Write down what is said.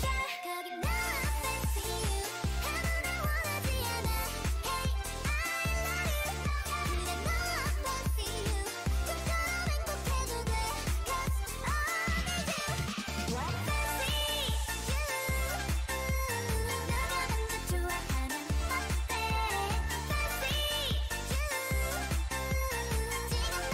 (no speech)